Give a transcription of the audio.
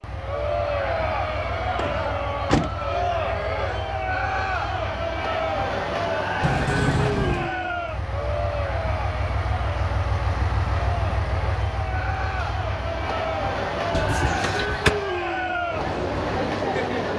(no speech)